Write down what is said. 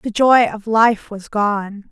The joy of life was gone.